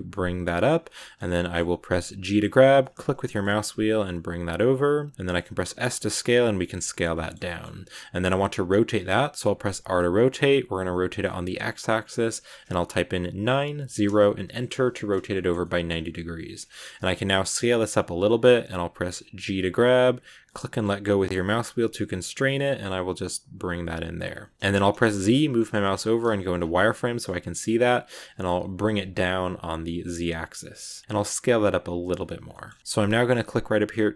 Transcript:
bring that up, and then I will press G to grab, click with your mouse wheel and bring that over, and then I can press S to scale and we can scale that down. And then I want to rotate that, so I'll press R to rotate. We're going to rotate it on the X-axis, and I'll type in 9, 0, and enter to rotate it over by 90 degrees. And I can now scale this up a little bit, and I'll press G to grab, click and let go with your mouse wheel to constrain it, and I will just bring that in there. And then I'll press Z, move my mouse over and go into wireframe so I can see that, and I'll bring it down on the Z axis. And I'll scale that up a little bit more. So I'm now going to click right up here